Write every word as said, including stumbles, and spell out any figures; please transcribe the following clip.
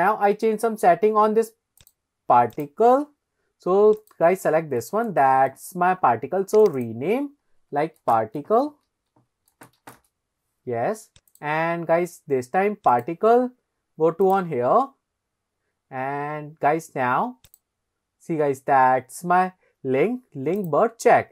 Now I change some setting on this particle. So guys, select this one. That's my particle. So rename like particle. Yes. And guys, this time particle, go to on here. And guys, now see guys, that's my link, link bird check.